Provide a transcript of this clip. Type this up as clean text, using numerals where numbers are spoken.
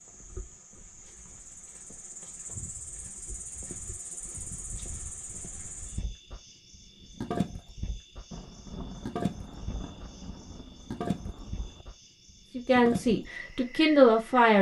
You can see, to kindle a fire